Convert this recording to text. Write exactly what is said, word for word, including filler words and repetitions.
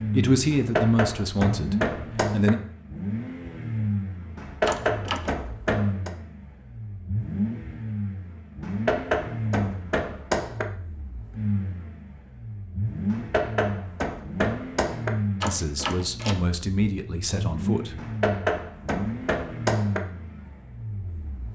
It was here that the most was wanted, and then was almost immediately set on foot.